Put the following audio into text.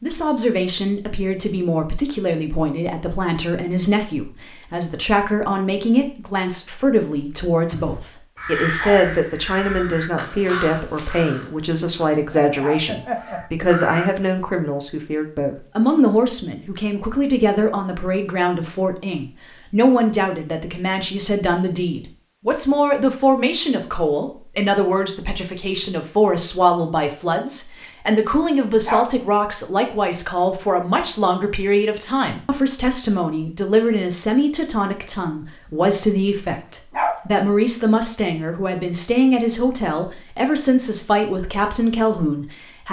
This observation appeared to be more particularly pointed at the planter and his nephew, as the tracker, on making it, glanced furtively towards both. It is said that the Chinaman does not fear death or pain, which is a slight exaggeration, because I have known criminals who feared both. Among the horsemen who came quickly together on the parade ground of Fort Inge, no one doubted that the Comanches had done the deed. What's more, the formation of coal, in other words, the petrification of forests swallowed by floods, and the cooling of basaltic rocks likewise call for a much longer period of time. Offers testimony, delivered in a semi-Teutonic tongue, was to the effect that Maurice the Mustanger, who had been staying at his hotel ever since his fight with Captain Calhoun,